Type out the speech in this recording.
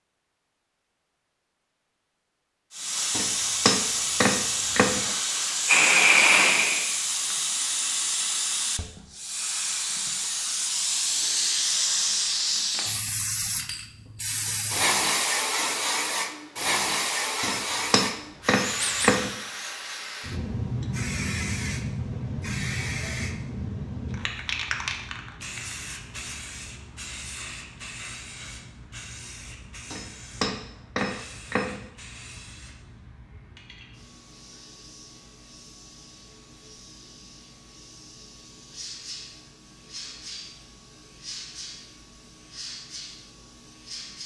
(no speech)